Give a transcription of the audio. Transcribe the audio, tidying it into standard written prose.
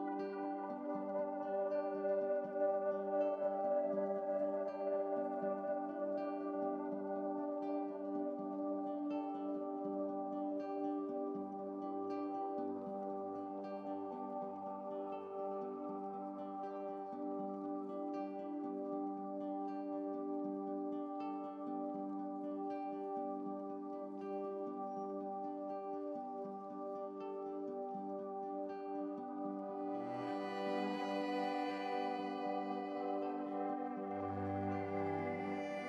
(no speech)